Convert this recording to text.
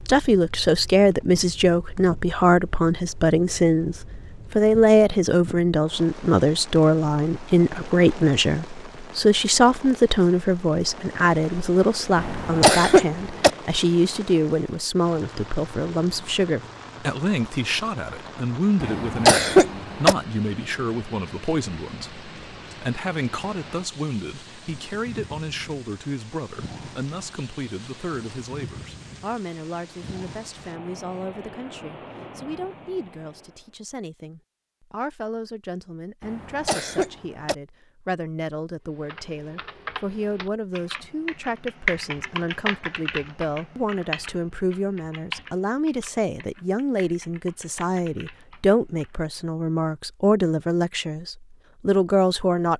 Duffy looked so scared that Mrs. Joe could not be hard upon his budding sins, for they lay at his overindulgent mother's door-line in a great measure. So she softened the tone of her voice and added, with a little slap on the fat hand, as she used to do when it was small enough to pilfer lumps of sugar. At length he shot at it, and wounded it with an arrow, not, you may be sure, with one of the poisoned ones. And having caught it thus wounded, he carried it on his shoulder to his brother, and thus completed the third of his labors. Our men are largely from the best families all over the country, so we don't need girls to teach us anything. Our fellows are gentlemen, and dress as such, he added, rather nettled at the word tailor, for he owed one of those too attractive persons an uncomfortably big bill. He wanted us to improve your manners. Allow me to say that young ladies in good society don't make personal remarks or deliver lectures. Little girls who are not